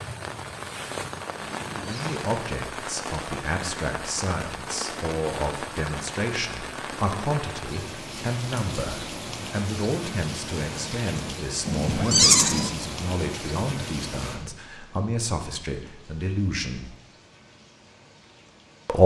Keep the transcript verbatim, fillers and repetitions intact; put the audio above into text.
Many objects of the abstract science or of demonstration are quantity and number, and with all attempts to extend this more modern species of knowledge beyond these bounds are mere sophistry and illusion.